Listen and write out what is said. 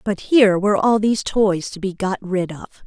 But here were all these toys to be got rid of.